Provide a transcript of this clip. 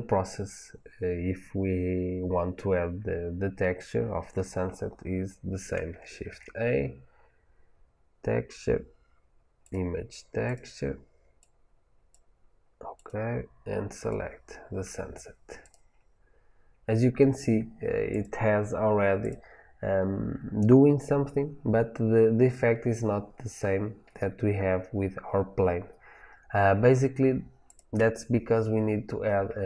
process, if we want to add the texture of the sunset, is the same. Shift A, texture, image texture, okay, and select the sunset. As you can see, it has already doing something, but the effect is not the same that we have with our plane. Basically, that's because we need to add